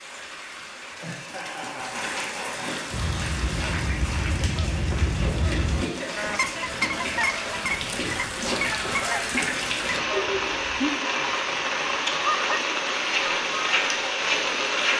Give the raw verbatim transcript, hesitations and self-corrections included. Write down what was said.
(no speech)